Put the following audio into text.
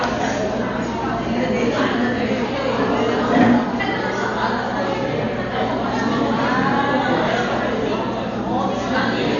(no speech)